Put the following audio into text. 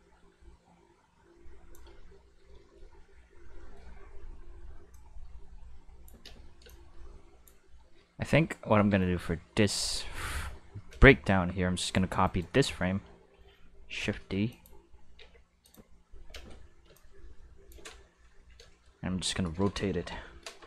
I think what I'm gonna do for this breakdown here, I'm just gonna copy this frame, Shift D, and I'm just gonna rotate it